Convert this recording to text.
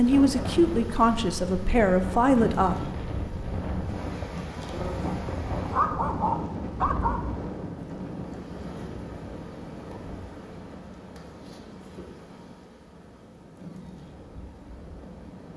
and he was acutely conscious of a pair of violet eyes.